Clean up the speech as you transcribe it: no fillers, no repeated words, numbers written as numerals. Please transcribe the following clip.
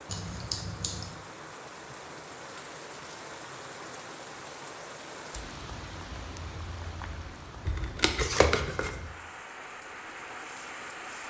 (no speech)